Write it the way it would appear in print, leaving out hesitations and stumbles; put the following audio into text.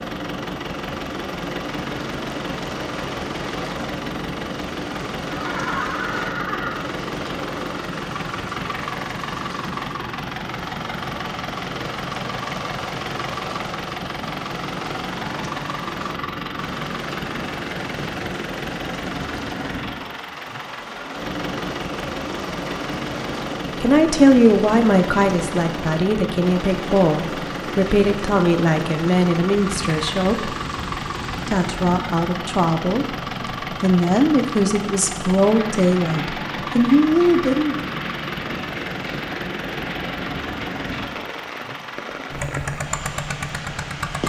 Can I tell you why my kite is like Buddy the guinea pig ball? Repeated Tommy like a man in a minstrel show. That brought out of trouble. And then because it was broad daylight, and he really didn't.